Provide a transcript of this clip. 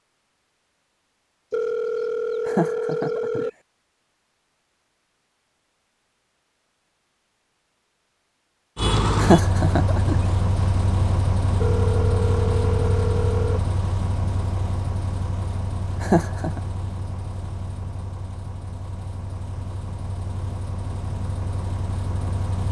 (no speech)